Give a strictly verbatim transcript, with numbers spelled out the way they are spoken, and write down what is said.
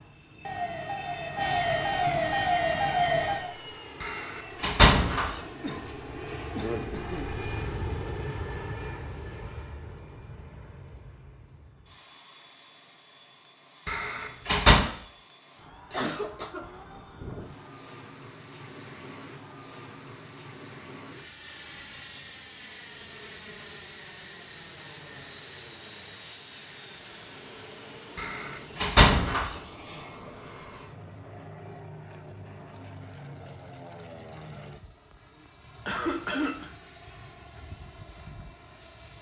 (no speech)